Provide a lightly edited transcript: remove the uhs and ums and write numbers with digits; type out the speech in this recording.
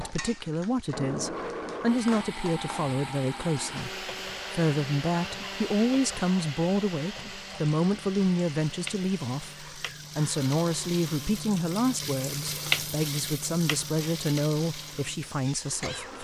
particular what it is, and does not appear to follow it very closely. Further than that, he always comes broad awake the moment Volumnia ventures to leave off, and sonorously repeating her last words, begs with some displeasure to know if she finds herself